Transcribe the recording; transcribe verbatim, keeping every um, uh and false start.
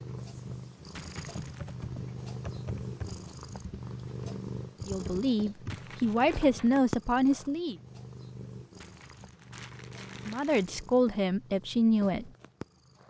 You'll believe he wiped his nose upon his sleeve. Mother'd scold him if she knew it.